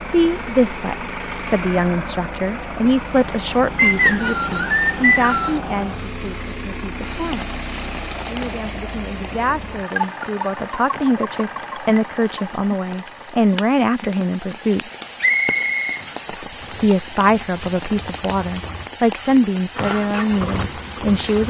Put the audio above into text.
"See, this way," said the young instructor, and he slipped a short fuse into the tube and fastened the end of the tube with a piece of twine. Then the dancer became exasperated and threw both a pocket handkerchief and the kerchief on the way, and ran after him in pursuit. He espied her above a piece of water, like sunbeams sweating on a needle, and she was